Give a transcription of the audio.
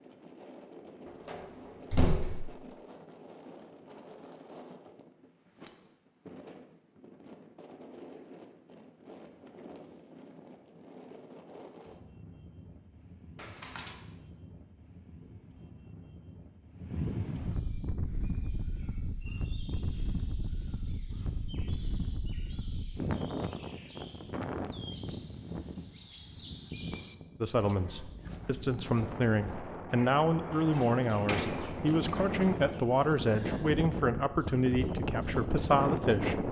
The settlements, distance from the clearing, and now in the early morning hours, he was crouching at the water's edge, waiting for an opportunity to capture Pissa the fish